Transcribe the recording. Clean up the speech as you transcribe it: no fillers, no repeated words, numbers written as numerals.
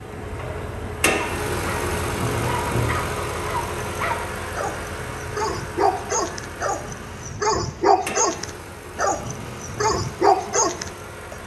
(no speech)